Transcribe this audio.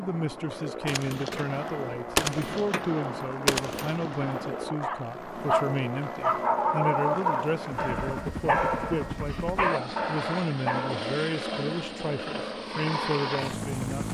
The mistresses came in to turn out the lights, and before doing so gave a final glance at Sue's cot, which remained empty, and at her little dressing table at the foot, which, like all the rest, was ornamented with various girlish trifles, framed photographs being not